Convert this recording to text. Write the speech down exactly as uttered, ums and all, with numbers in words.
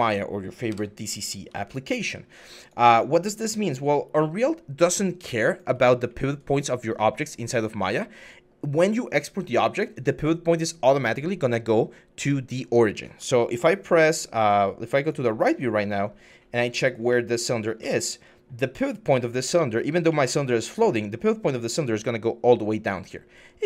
Maya or your favorite D C C application. Uh, what does this mean? Well, Unreal doesn't care about the pivot points of your objects inside of Maya. When you export the object, the pivot point is automatically gonna go to the origin. So if I press, uh, if I go to the right view right now, and I check where the cylinder is, the pivot point of the cylinder, even though my cylinder is floating, the pivot point of the cylinder is gonna go all the way down here.